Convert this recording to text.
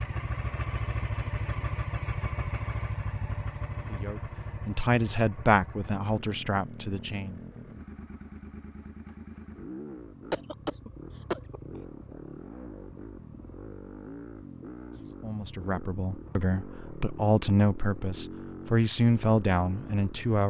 the yoke and tied his head back with that halter strapped to the chain. This was almost irreparable, but all to no purpose, for he soon fell down, and in 2 hours